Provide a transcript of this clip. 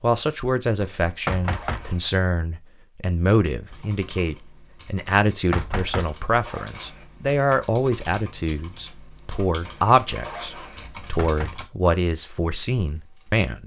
While such words as affection, concern, and motive indicate an attitude of personal preference, they are always attitudes toward objects, toward what is foreseen, man.